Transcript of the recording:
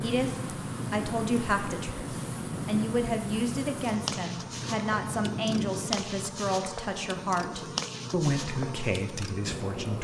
Edith, I told you half the truth, and you would have used it against him had not some angel sent this girl to touch your heart. Who went to the cave to get his fortune